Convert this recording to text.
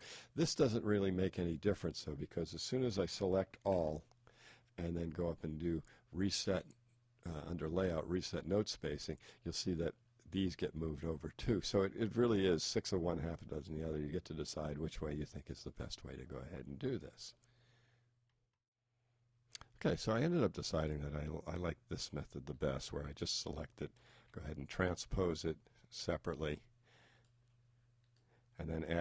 This doesn't really make any difference though, because as soon as I select all and then go up and do reset under layout, reset node spacing, you'll see that these get moved over too. So it really is 6 of one, half a dozen the other. You get to decide which way you think is the best way to go ahead and do this. Okay, so I ended up deciding that I like this method the best, where I just select it, go ahead and transpose it separately, and then add